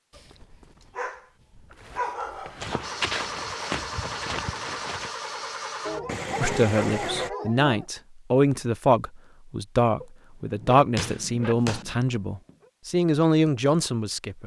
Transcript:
Pushed to her lips. The night, owing to the fog, was dark, with a darkness that seemed almost tangible. Seeing as only young Johnson was skipper,